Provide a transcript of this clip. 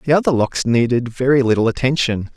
The other locks needed very little attention.